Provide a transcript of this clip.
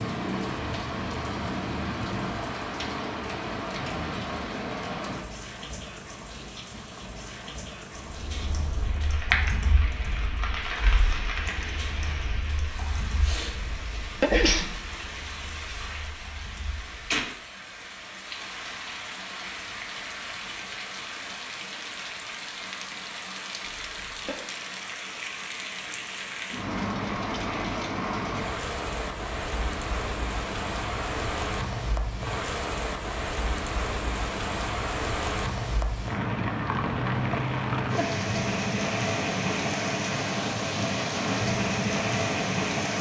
(no speech)